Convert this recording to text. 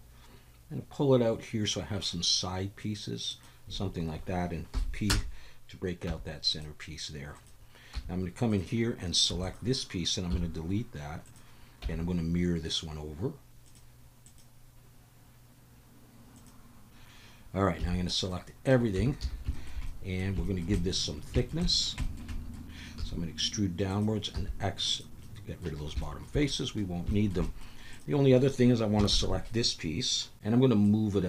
And pull it out here so I have some side pieces, something like that, and P to break out that center piece there. Now I'm going to come in here and select this piece, and I'm going to delete that, and I'm going to mirror this one over. Alright, now I'm going to select everything, and we're going to give this some thickness. So I'm going to extrude downwards and X to get rid of those bottom faces. We won't need them. The only other thing is I want to select this piece, and I'm going to move it